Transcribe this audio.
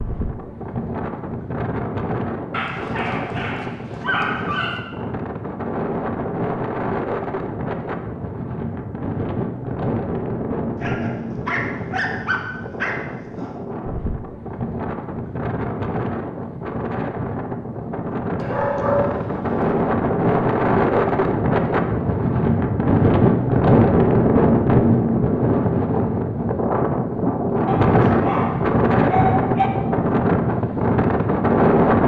(no speech)